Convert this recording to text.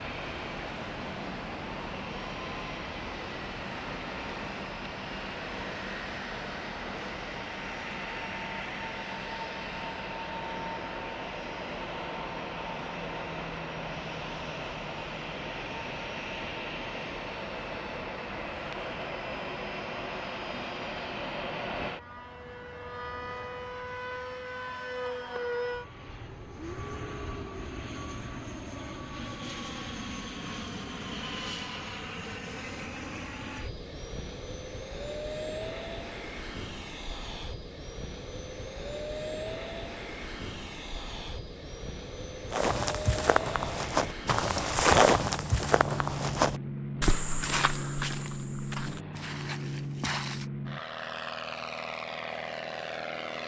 (no speech)